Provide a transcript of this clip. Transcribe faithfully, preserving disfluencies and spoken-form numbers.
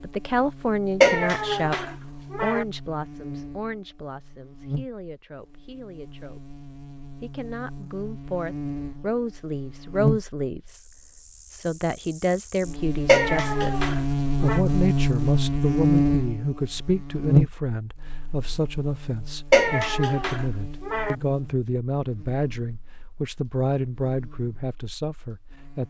But the Californian cannot shout, "Orange blossoms, orange blossoms, heliotrope, heliotrope." He cannot boom forth, "Rose leaves, rose leaves," so that he does their beauties justice. Of what nature must the woman be who could speak to any friend of such an offence as she had committed? She had gone through the amount of badgering which the bride and bridegroom have to suffer at